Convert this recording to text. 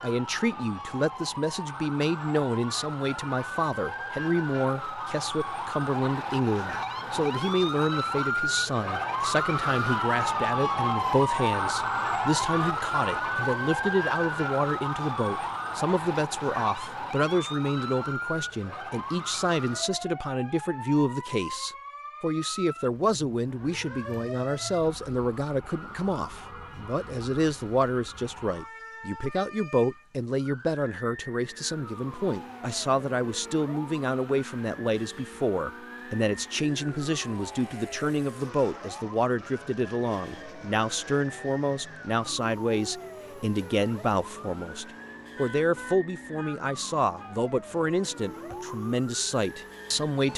I entreat you to let this message be made known in some way to my father, Henry Moore, Keswick, Cumberland, England, so that he may learn the fate of his son. The second time he grasped at it, and with both hands. This time he caught it, and then lifted it out of the water into the boat. Some of the bets were off, but others remained an open question, and each side insisted upon a different view of the case. For you see, if there was a wind, we should be going on ourselves, and the regatta couldn't come off. But as it is, the water is just right. You pick out your boat and lay your bet on her to race to some given point. I saw that I was still moving on away from that light as before, and that its change in position was due to the turning of the boat as the water drifted it along, now stern foremost, now sideways, and again bow foremost. For there, full before me, I saw, though but for an instant, a tremendous sight, some way